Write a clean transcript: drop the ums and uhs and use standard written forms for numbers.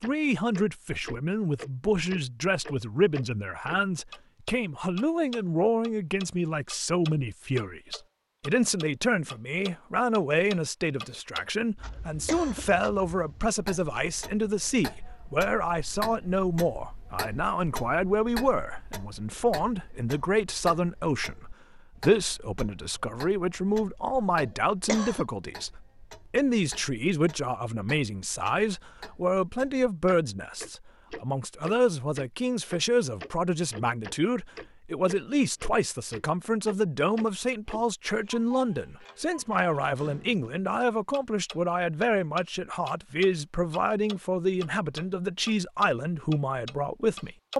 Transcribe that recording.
300 fishwomen with bushes dressed with ribbons in their hands came hallooing and roaring against me like so many furies. It instantly turned from me, ran away in a state of distraction, and soon fell over a precipice of ice into the sea, where I saw it no more. I now inquired where we were, and was informed in the great Southern Ocean. This opened a discovery which removed all my doubts and difficulties. In these trees, which are of an amazing size, were plenty of birds' nests. Amongst others was a king's fishers of prodigious magnitude. It was at least twice the circumference of the dome of St. Paul's Church in London. Since my arrival in England, I have accomplished what I had very much at heart, viz. Providing for the inhabitant of the Cheese Island whom I had brought with me.